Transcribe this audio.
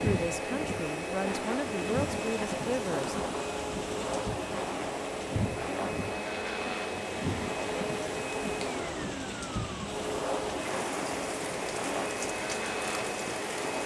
Through this country runs one of the world's greatest rivers.